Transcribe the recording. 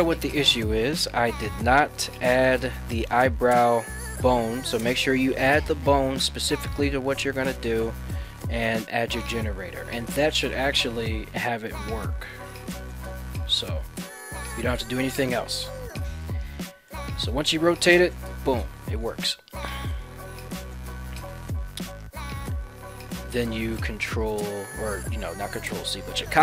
What the issue is, I did not add the eyebrow bone, so make sure you add the bone specifically to what you're going to do and add your generator, and that should actually have it work, so you don't have to do anything else. So once you rotate it, boom, it works. Then you control, or not control C, but you